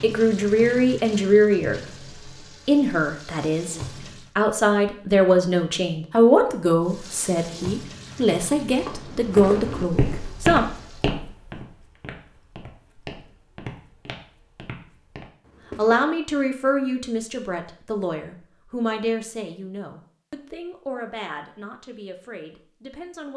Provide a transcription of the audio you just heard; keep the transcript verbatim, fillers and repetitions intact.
It grew dreary and drearier. In her, that is. Outside, there was no change. "I won't go," said he, "unless I get the gold cloak." So, allow me to refer you to Mister Brett, the lawyer, whom I dare say you know. Good thing or a bad, not to be afraid, depends on what